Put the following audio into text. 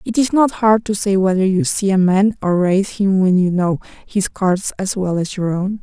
It is not hard to say whether you see a man or raise him when you know his cards as well as your own.